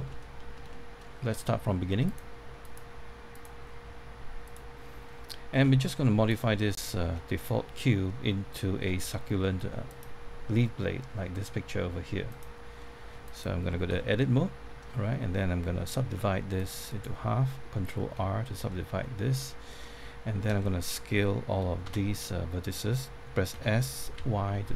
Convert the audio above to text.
Let's start from beginning. And we're just going to modify this default cube into a succulent leaf blade, like this picture over here. So I'm going to go to edit mode, right? And then I'm going to subdivide this into half, Control R to subdivide this. And then I'm going to scale all of these vertices, press S, Y to